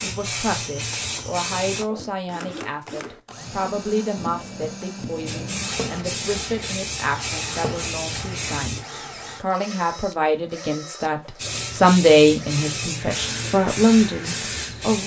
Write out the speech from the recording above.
It was practice, or a hydrocyanic acid, probably the most deadly poison, and the twisted in its actions that were known to his science. Carling had provided against that someday in his confession. For London. Oh,